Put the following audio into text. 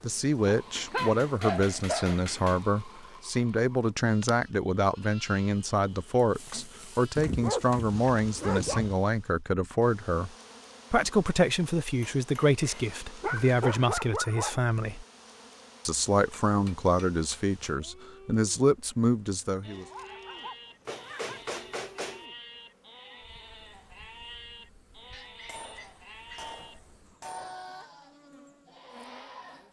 The Sea Witch, whatever her business in this harbor, seemed able to transact it without venturing inside the forks, or taking stronger moorings than a single anchor could afford her. Practical protection for the future is the greatest gift of the average muscular to his family. A slight frown clouded his features, and his lips moved as though he was...